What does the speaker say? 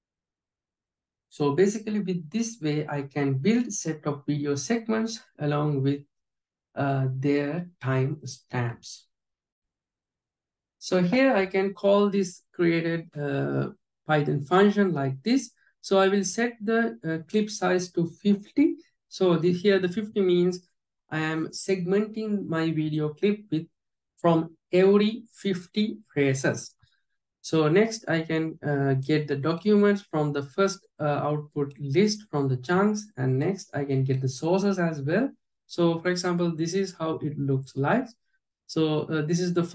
So basically with this way, I can build a set of video segments along with their time stamps. So here I can call this created Python function like this. So I will set the clip size to 50. So here the 50 means I am segmenting my video clip from every 50 phrases. So next I can get the documents from the first output list from the chunks, and next I can get the sources as well. So for example, this is how it looks like. So this is the